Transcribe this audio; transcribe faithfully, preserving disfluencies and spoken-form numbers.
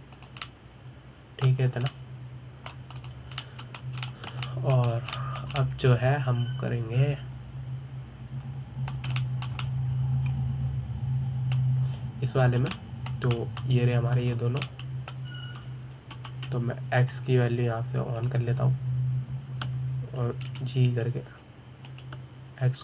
ठीक है ना। और अब जो है हम करेंगे इस वाले में, तो ये रहे हमारे ये दोनों। तो मैं x की वैल्यू यहाँ पे ऑन कर लेता हूँ और g करके x